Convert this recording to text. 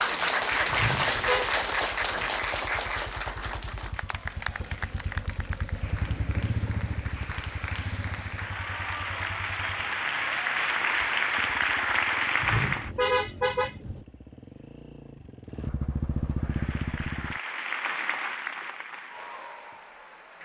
(no speech)